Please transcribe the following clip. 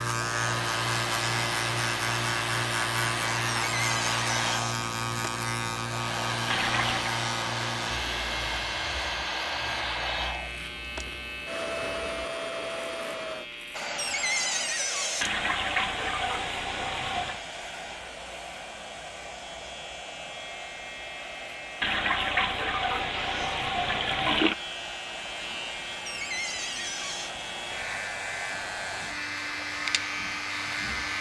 (no speech)